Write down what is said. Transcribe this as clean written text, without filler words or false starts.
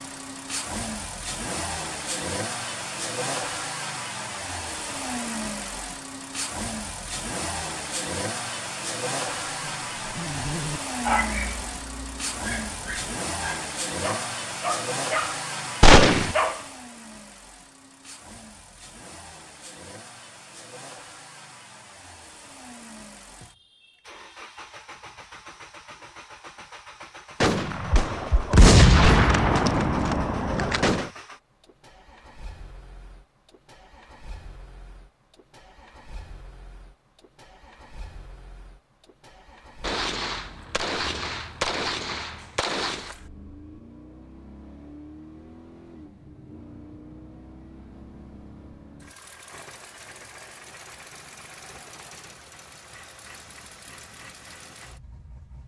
(no speech)